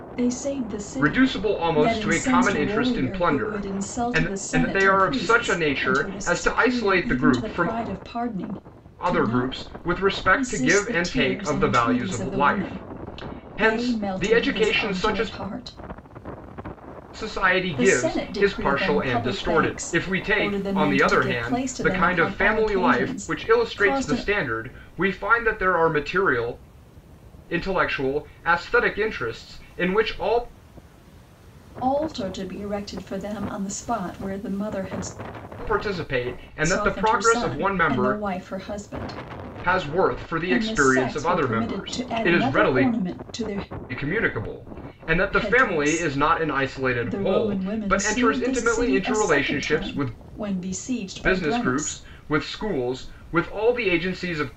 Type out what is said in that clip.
They saved the city. Reducible almost to a common interest in plunder, and that they are of such a nature as to isolate the group from other groups with respect to give and take of the values of life. Hence, the education such as society gives is partial and distorted. If we take, on the other hand, the kind of family life which illustrates the standard, we find that there are material, intellectual, aesthetic interests in which all altar to be erected for them on the spot where the mother had participate, and that the progress of one member and the wife, her husband, has worth for the experience of other members. It is readily communicable, and that the family is not an isolated whole, but enters intimately into relationships with business groups, with schools, with all the agencies of